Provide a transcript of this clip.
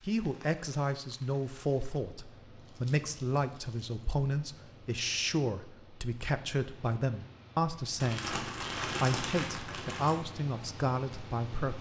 He who exercises no forethought, but makes light of his opponents, is sure to be captured by them. Master said, I hate the ousting of Scarlet by purpose.